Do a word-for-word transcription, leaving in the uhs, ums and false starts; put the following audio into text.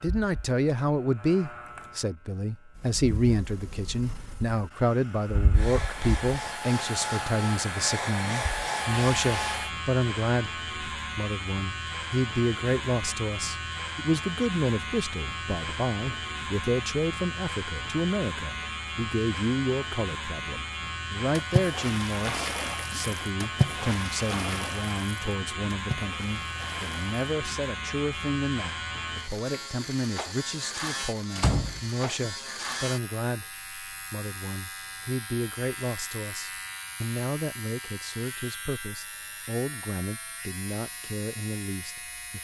"Didn't I tell you how it would be?" said Billy, as he re-entered the kitchen, now crowded by the work people, anxious for tidings of the sick man. "Marcia, but I'm glad," muttered one. "He'd be a great loss to us." It was the good men of Bristol, by the by, with their trade from Africa to America, who gave you your color problem. "Right there, Jim Morris," said he, turning suddenly round towards one of the company. "You never said a truer thing than that. The poetic temperament is riches to a poor man." "Marcia, but I'm glad," muttered one. "He'd be a great loss to us." And now that Lake had served his purpose, old Grammont did not care in the least